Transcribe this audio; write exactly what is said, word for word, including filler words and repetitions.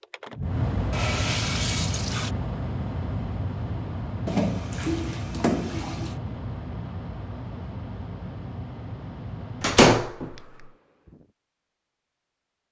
(no speech)